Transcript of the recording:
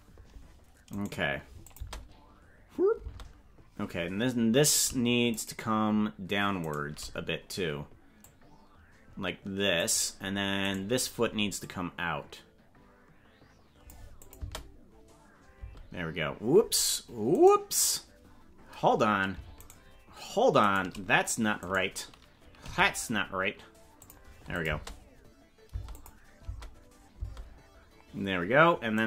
Okay. Okay, and this needs to come downwards a bit too. Like this, and then this foot needs to come out. There we go. Whoops. Whoops. Hold on. Hold on. That's not right. That's not right. There we go. There we go. And then